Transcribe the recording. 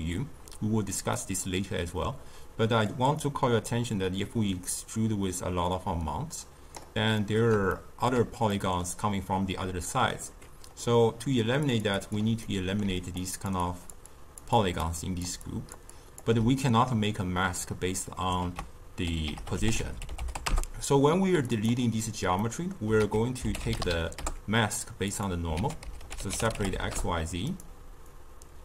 you. We will discuss this later as well. But I want to call your attention that if we extrude with a lot of amounts, then there are other polygons coming from the other sides. So to eliminate that, we need to eliminate these kind of polygons in this group. But we cannot make a mask based on the position. So when we are deleting this geometry, we're going to take the mask based on the normal. So separate X, Y, Z.